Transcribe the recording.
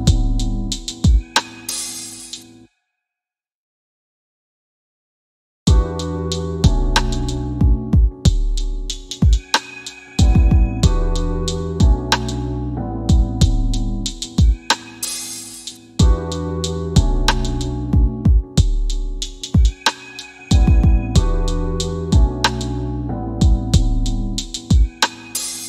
(no speech)